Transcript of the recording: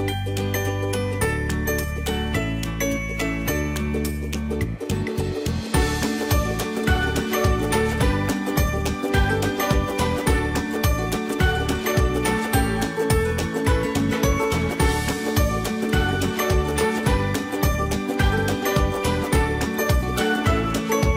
(no speech)